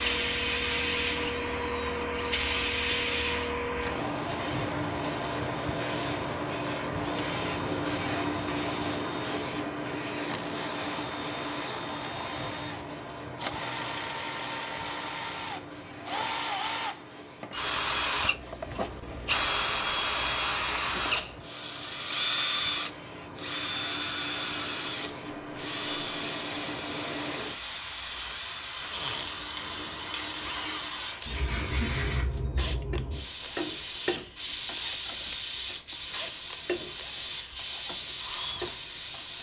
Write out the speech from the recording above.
(no speech)